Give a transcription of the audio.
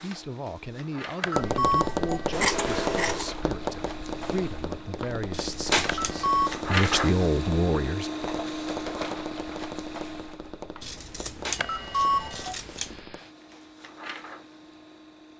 Least of all can any other reader do full justice to the spirit and freedom of the various speeches in which the old warriors